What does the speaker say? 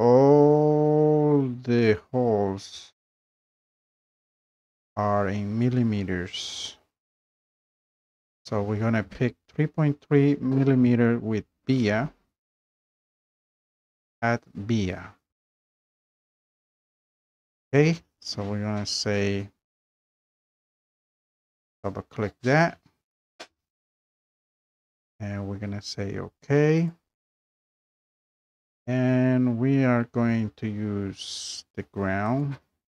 all the holes are in millimeters. So we're going to pick 3.3 millimeter with via. Add via. Okay, so we're going to say, double click that. And we're going to say okay. And we are going to use the ground